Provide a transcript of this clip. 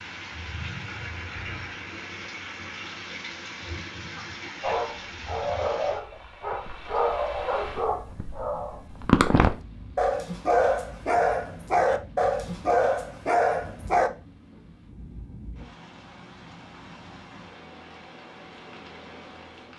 (no speech)